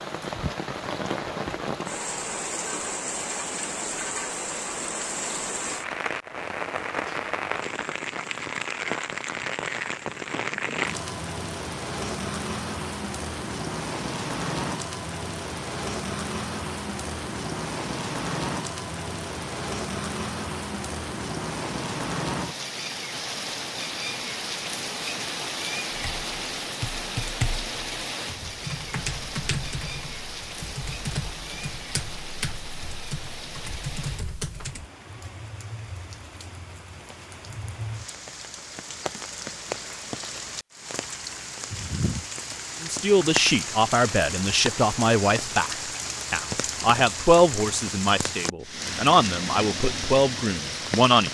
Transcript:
Steal the sheet off our bed and the shift off my wife's back. Now, I have 12 horses in my stable, and on them I will put 12 grooms, one on each.